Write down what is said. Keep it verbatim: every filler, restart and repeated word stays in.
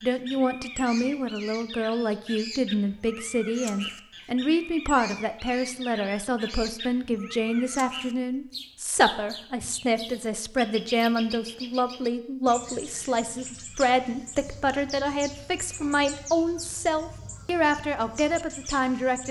Don't you want to tell me what a little girl like you did in a big city and, and read me part of that Paris letter I saw the postman give Jane this afternoon? Supper, I sniffed as I spread the jam on those lovely, lovely slices of bread and thick butter that I had fixed for my own self. Hereafter I'll get up at the time directed